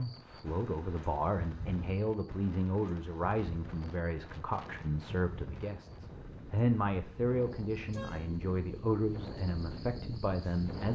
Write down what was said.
float over the bar and inhale the pleasing odors arising from the various concoctions served to the guests. And in my ethereal condition I enjoy the odors and am affected by them as